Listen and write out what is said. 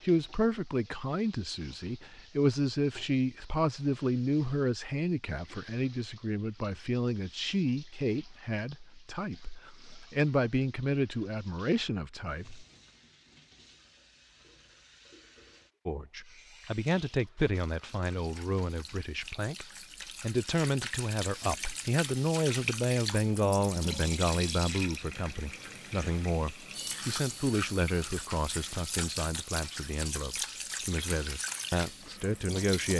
She was perfectly kind to Susie. It was as if she positively knew her as handicapped for any disagreement by feeling that she, Kate, had type, and by being committed to admiration of type. George, I began to take pity on that fine old ruin of British plank, and determined to have her up. He had the noise of the Bay of Bengal and the Bengali babu for company, nothing more. He sent foolish letters with crosses tucked inside the flaps of the envelopes to Miss Vesey. Asked her to negotiate